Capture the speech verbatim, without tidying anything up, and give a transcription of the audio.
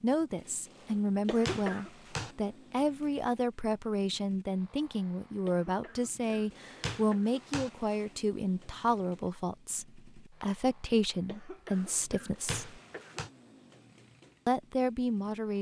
Know this, and remember it well, that every other preparation than thinking what you are about to say will make you acquire two intolerable faults: affectation and stiffness. Let there be moderation.